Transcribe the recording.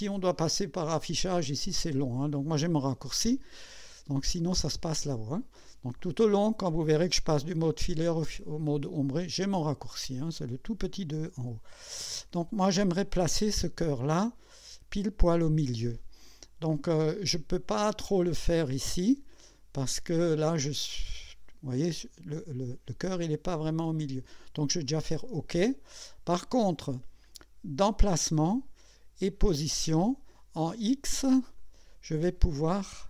Si on doit passer par affichage, ici c'est long, hein, donc moi j'ai mon raccourci, donc sinon ça se passe là-haut. Hein. Donc tout au long, quand vous verrez que je passe du mode filaire au mode ombré, j'ai mon raccourci, hein, c'est le tout petit 2 en haut. Donc moi j'aimerais placer ce cœur-là, pile poil au milieu. Donc je ne peux pas trop le faire ici, parce que là, vous voyez, le cœur il n'est pas vraiment au milieu. Donc je vais déjà faire OK. Par contre, dans placement et position, en X, je vais pouvoir